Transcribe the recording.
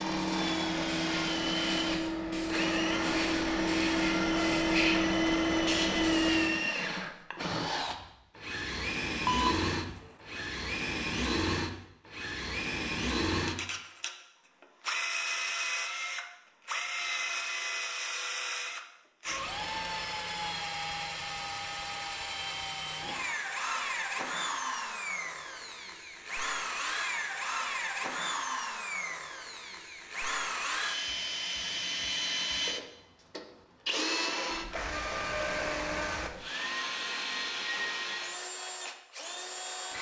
(no speech)